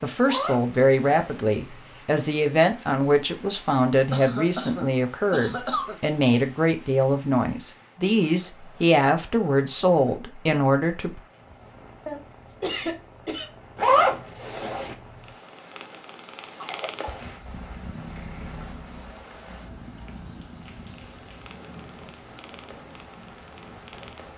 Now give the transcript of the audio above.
The first sold very rapidly, as the event on which it was founded had recently occurred and made a great deal of noise. These he afterwards sold in order to